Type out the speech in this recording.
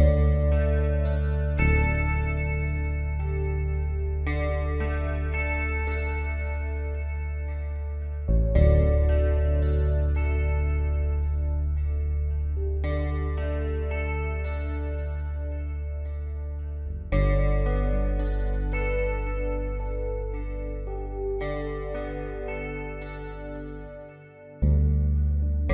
(no speech)